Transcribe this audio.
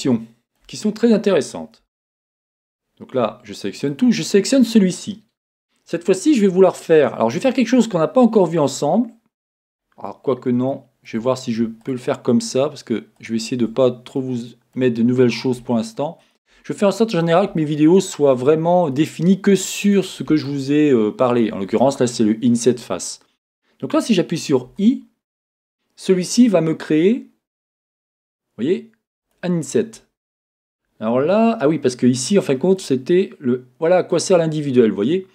qui sont très intéressantes. Donc là, je sélectionne tout, je sélectionne celui-ci. Cette fois-ci, je vais vouloir faire... Alors, je vais faire quelque chose qu'on n'a pas encore vu ensemble. Alors, quoique non, je vais voir si je peux le faire comme ça, parce que je vais essayer de ne pas trop vous mettre de nouvelles choses pour l'instant. Je fais en sorte en général que mes vidéos soient vraiment définies que sur ce que je vous ai parlé. En l'occurrence, là, c'est le Inset Face. Donc là, si j'appuie sur I, celui-ci va me créer, vous voyez, un inset. Alors là, ah oui, parce que ici, en fin de compte, c'était le... Voilà à quoi sert l'individuel, vous voyez.